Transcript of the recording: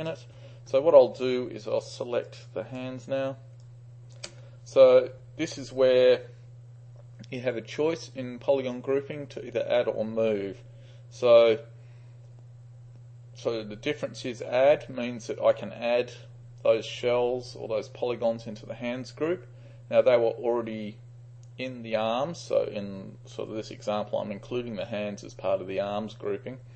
it. So what I'll do is I'll select the hands now. So this is where you have a choice in polygon grouping to either add or move. So the difference is add means that I can add those shells or those polygons into the hands group. Now they were already in the arms, so in sort of this example I'm including the hands as part of the arms grouping.